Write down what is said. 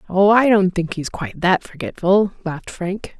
"Oh, I don't think he's quite that forgetful," laughed Frank.